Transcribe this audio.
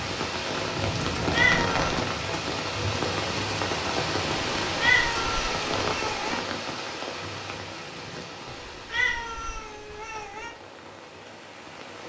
(no speech)